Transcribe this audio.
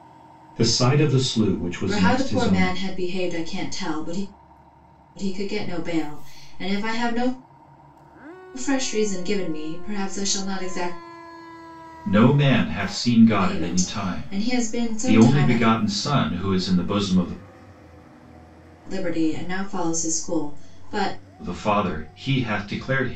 The side of the slough which was next his own. How the poor man had behaved I can't tell, but he could get no bail, and if I have no fresh reason given me, perhaps I shall not exact. No man hath seen God at any time, and he has been the only begotten Son, who is in the bosom of liberty, and now follows his school, but the Father, he hath declared